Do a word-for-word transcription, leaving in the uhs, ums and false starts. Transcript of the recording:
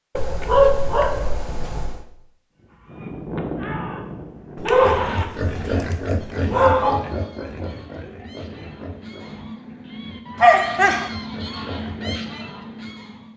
(no speech)